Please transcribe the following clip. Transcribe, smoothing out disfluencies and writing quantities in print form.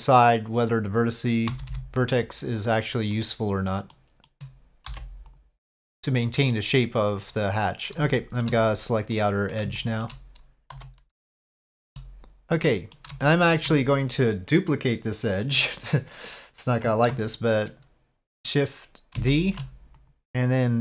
decide whether the vertex is actually useful or not to maintain the shape of the hatch. Okay, I'm gonna select the outer edge now. Okay, I'm actually going to duplicate this edge. It's not gonna like this, but Shift D, and then